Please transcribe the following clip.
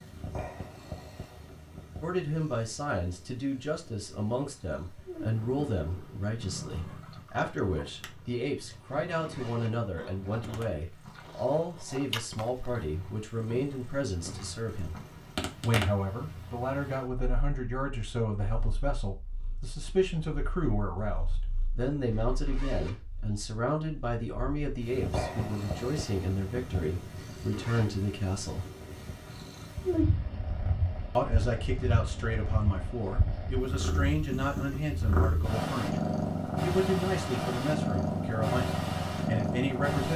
Ordered him by signs to do justice amongst them and rule them righteously. After which the apes cried out to one another and went away, all save a small party which remained in presence to serve him. When, however, the latter got within 100 yards or so of the helpless vessel, the suspicions of the crew were aroused. Then they mounted again, and surrounded by the army of the apes who were rejoicing in their victory, returned to the castle. As I kicked it out straight upon my floor, it was a strange and not unhandsome article of furniture. It would do nicely for the mess room from Carolina, and if any representative